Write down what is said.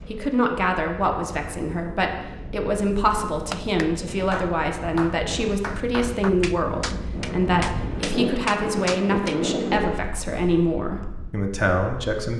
He could not gather what was vexing her, but it was impossible to him to feel otherwise than that she was the prettiest thing in the world, and that if he could have his way, nothing should ever vex her any more. In the town, Jackson